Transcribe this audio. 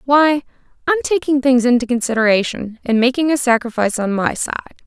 Why, I'm taking things into consideration and making a sacrifice on my side.